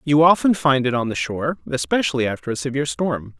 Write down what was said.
You often find it on the shore, especially after a severe storm.